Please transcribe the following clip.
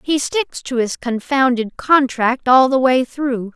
He sticks to his confounded contract all the way through.